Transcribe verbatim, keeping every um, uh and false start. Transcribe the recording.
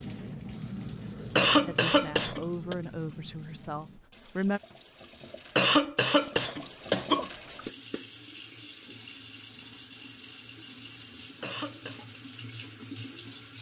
said Edna over and over to herself. Remember.